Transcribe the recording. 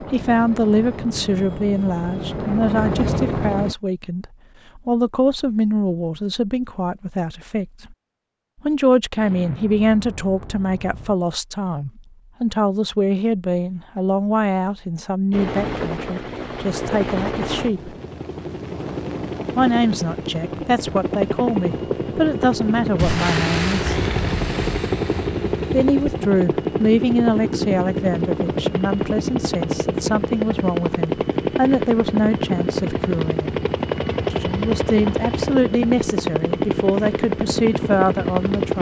He found the liver considerably enlarged, and the digestive powers weakened, while the course of mineral waters had been quite without effect. When George came in he began to talk to make up for lost time, and told us where he had been, a long way out in some new back country, just taken up with sheep. "My name's not Jack, that's what they call me, but it doesn't matter what my name is." Then he withdrew, leaving in Alexey Alexandrovitch an unpleasant sense that something was wrong with him and that there was no chance of curing it. It was deemed absolutely necessary, before they could proceed farther on the trail,